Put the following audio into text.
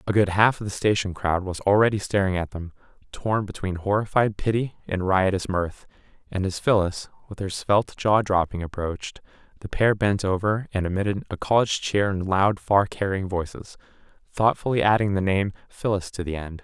A good half of the station crowd was already staring at them, torn between horrified pity and riotous mirth, and as Phyllis, with her svelte jaw-dropping, approached, the pair bent over and emitted a college cheer in loud, far-carrying voices, thoughtfully adding the name Phyllis to the end.